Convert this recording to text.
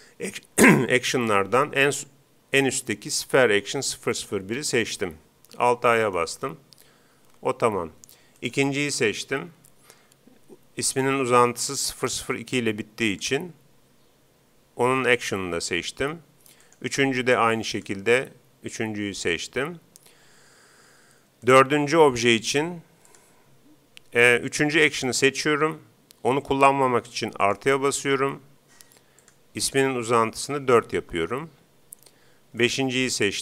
action'lardan en üstteki Sphere Action 001'i seçtim. Alt A'ya bastım. O tamam. İkinciyi seçtim. İsminin uzantısı 002 ile bittiği için onun action'ını da seçtim. Üçüncü de aynı şekilde üçüncüyü seçtim. Dördüncü obje için üçüncü action'ı seçiyorum. Onu kullanmamak için artıya basıyorum. İsminin uzantısını 4 yapıyorum. Beşinciyi seçtim.